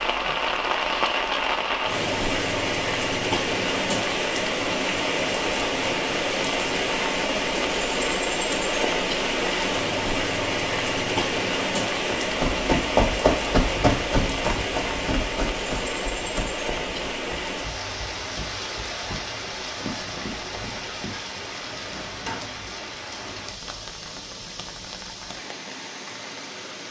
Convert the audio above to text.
(no speech)